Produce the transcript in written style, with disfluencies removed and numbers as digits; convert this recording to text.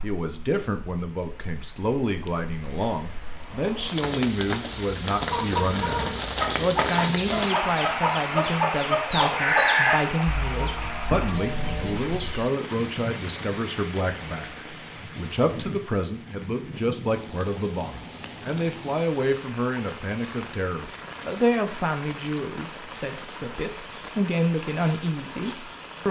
It was different when the boat came slowly gliding along. Then she only moved so as not to be run down. Lord Sky mainly required except by Lieutenant Douglas Tauchi and biting his nails. Suddenly, the little scarlet roach-eye discovers her black back, which up to the present had looked just like part of the bottom, and they fly away from her in a panic of terror. "They are family jewels," said Sir Pip, again looking uneasy.